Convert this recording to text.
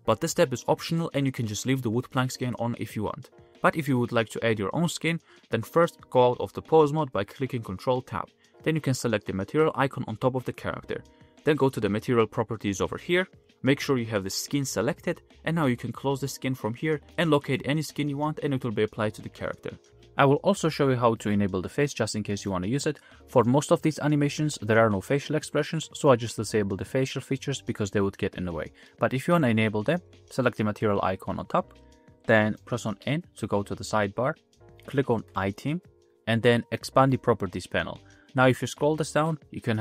but this step is optional and you can just leave the wood plank skin on if you want. But if you would like to add your own skin, then first go out of the pose mode by clicking Ctrl Tab. Then you can select the material icon on top of the character. Then go to the material properties over here, make sure you have the skin selected, and now you can close the skin from here and locate any skin you want and it will be applied to the character. I will also show you how to enable the face just in case you want to use it. For most of these animations there are no facial expressions, so I just disable the facial features because they would get in the way. But if you want to enable them, select the material icon on top, then press on N to go to the sidebar, click on iTeam, and then expand the properties panel. Now if you scroll this down, you can